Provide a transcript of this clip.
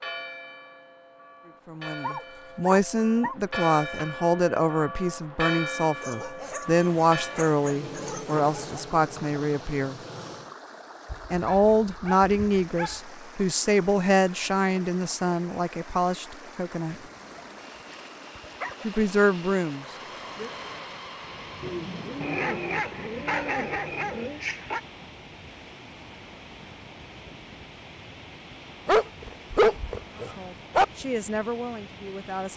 From linen. Moisten the cloth and hold it over a piece of burning sulphur. Then wash thoroughly, or else the spots may reappear. An old, nodding negress, whose sable head shined in the sun like a polished coconut. To preserve brooms. She is never willing to be without a